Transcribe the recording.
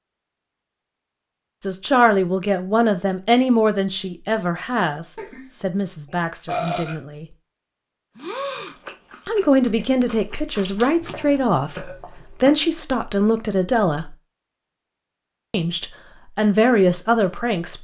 Charlie will get one of them any more than she ever has," said Mrs. Baxter, indignantly. "I'm going to begin to take pictures right straight off." Then she stopped and looked at Adela. "And various other pranks